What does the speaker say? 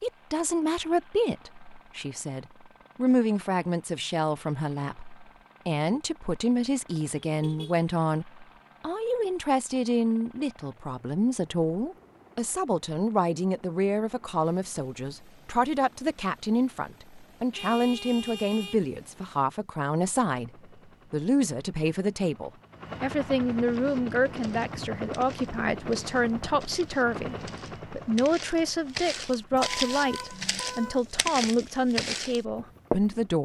"It doesn't matter a bit," she said, removing fragments of shell from her lap. And, to put him at his ease again, went on, "Are you interested in little problems at all?" A subaltern riding at the rear of a column of soldiers trotted up to the captain in front and challenged him to a game of billiards for ½ a crown a side, the loser to pay for the table. Everything in the room Gherkin Baxter had occupied was turned topsy-turvy, but no trace of Dick was brought to light until Tom looked under the table. Opened the door.